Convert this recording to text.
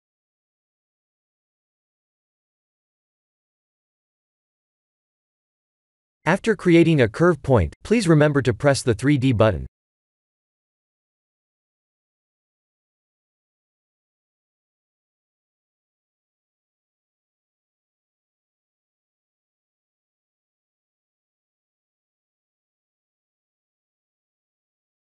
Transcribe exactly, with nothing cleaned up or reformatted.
After creating a curve point, please remember to press the three D button.